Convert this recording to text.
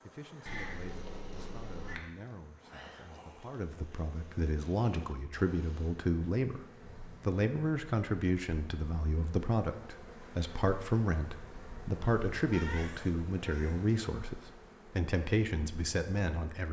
Efficiency of labor is thought of in a narrower sense as the part of the product that is logically attributable to labor. The laborer's contribution to the value of the product, as part from rent, the part attributable to material resources. And temptations beset men on every